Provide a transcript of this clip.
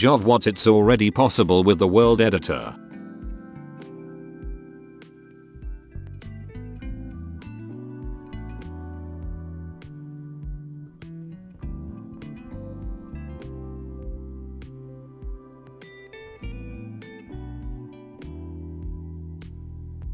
of what it's already possible with the world editor.